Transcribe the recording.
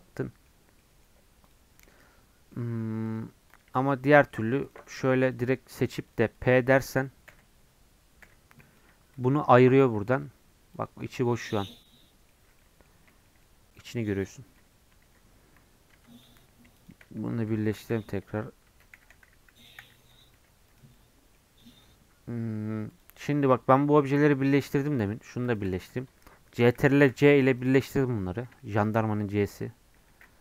Ama diğer türlü şöyle direkt seçip de P dersen bunu ayırıyor buradan. Bak içi boş şu an. İçini görüyorsun. Bunu birleştirelim tekrar. Şimdi bak ben bu objeleri birleştirdim demin. Şunu da birleştirdim. CTRL C ile birleştirdim bunları. Jandarmanın C'si.